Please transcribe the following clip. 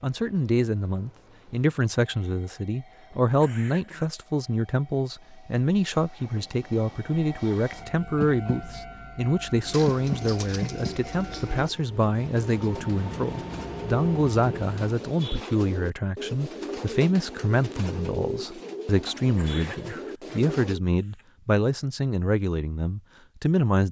On certain days in the month, in different sections of the city, are held night festivals near temples, and many shopkeepers take the opportunity to erect temporary booths, in which they so arrange their wares as to tempt the passers-by as they go to and fro. Dangozaka has its own peculiar attraction, the famous chrysanthemum dolls. It is extremely rigid. The effort is made, by licensing and regulating them, to minimize